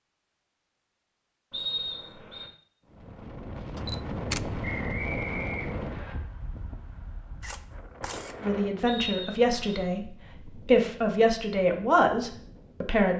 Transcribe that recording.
For the adventure of yesterday, if of yesterday it was, the parrot